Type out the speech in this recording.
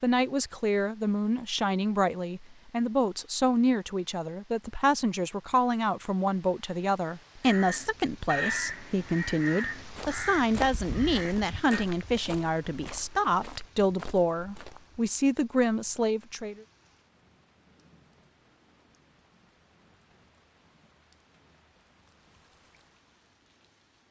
The night was clear, the moon shining brightly, and the boats so near to each other that the passengers were calling out from one boat to the other. "In the second place," he continued, "the sign doesn't mean that hunting and fishing are to be stopped," still deplore. We see the grim slave traders.